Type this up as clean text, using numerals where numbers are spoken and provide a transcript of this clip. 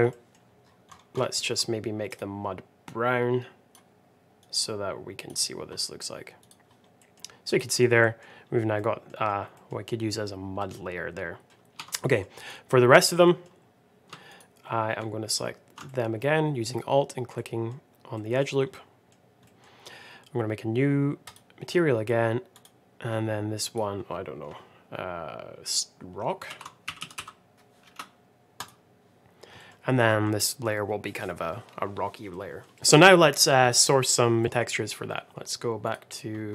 let's just maybe make the mud brown so that we can see what this looks like. So you can see there, we've now got what we could use as a mud layer there. Okay, for the rest of them, I'm going to select them again using Alt and clicking on the edge loop. I'm going to make a new material again, and then this one, I don't know, rock. And then this layer will be kind of a rocky layer. So now let's source some textures for that. Let's go back to